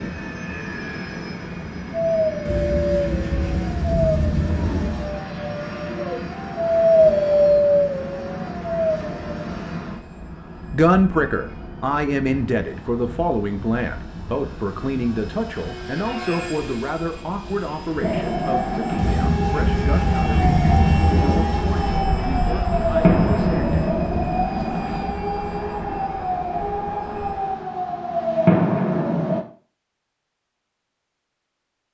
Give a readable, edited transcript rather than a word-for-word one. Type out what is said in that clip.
Gun Pricker. I am indebted for the following plan, both for cleaning the touch hole and also for the rather awkward operation of pricking down fresh gunpowder into the portion before the item is sanded.